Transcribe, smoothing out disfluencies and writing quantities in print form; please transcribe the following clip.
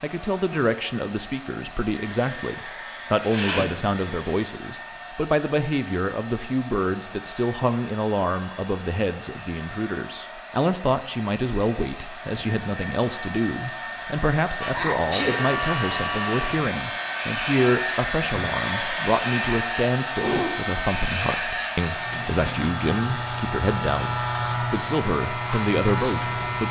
I could tell the direction of the speakers pretty exactly, not only by the sound of their voices, but by the behaviour of the few birds that still hung in alarm above the heads of the intruders. Alice thought she might as well wait, as she had nothing else to do, and perhaps after all it might tell her something worth hearing, and here a fresh alarm brought me to a standstill with a thumping heart. "Is that you, Jim? Keep your head down. It's Silver, from the other boat.